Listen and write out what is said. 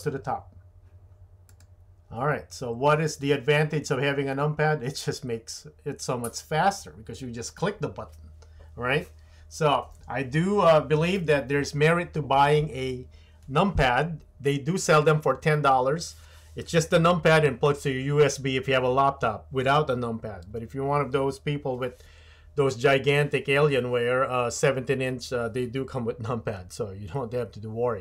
to the top. All right, so what is the advantage of having a numpad? It just makes it so much faster because you just click the button, right? So I do believe that there's merit to buying a numpad. They do sell them for $10. It's just a numpad and plugs to your USB if you have a laptop without a numpad. But if you're one of those people with those gigantic Alienware 17-inch, they do come with numpad, so you don't have to worry.